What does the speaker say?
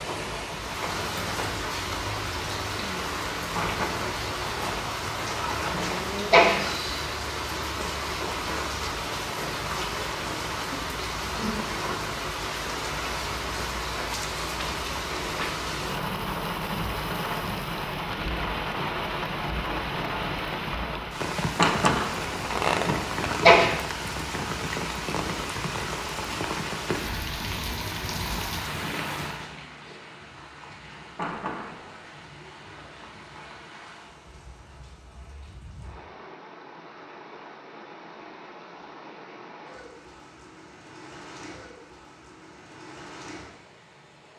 (no speech)